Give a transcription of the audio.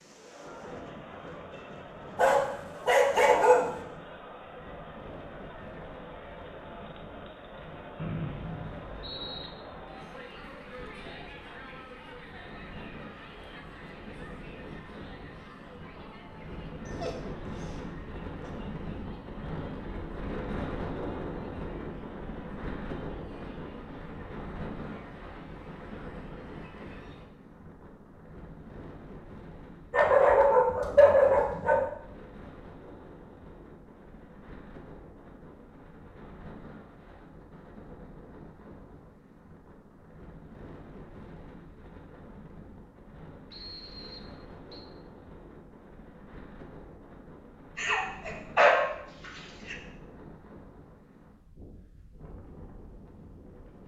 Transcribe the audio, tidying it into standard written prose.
(no speech)